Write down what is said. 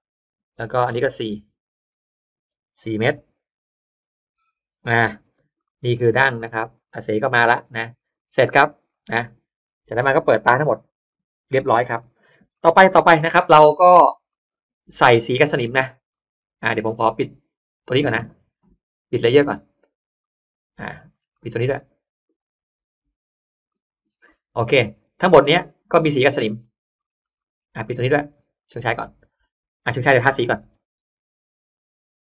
แล้วก็อันนี้ก็4เม็ดนี่คือดั้งนะครับเสก็มาละนะเสร็จครับนะจากนั้นมาก็เปิดตาทั้งหมดเรียบร้อยครับต่อไปนะครับเราก็ใส่สีกันสนิมนะเดี๋ยวผมขอปิดตัวนี้ก่อนนะปิดเลเยอร์ก่อนปิดตัวนี้ด้วยโอเคทั้งหมดนี้ก็มีสีกันสนิมปิดตัวนี้ด้วยช่างชายก่อนช่างชายเดี๋ยวทาสีก่อน